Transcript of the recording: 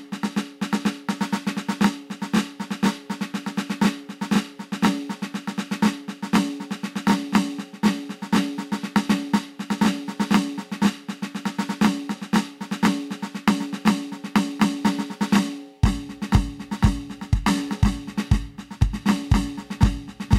(no speech)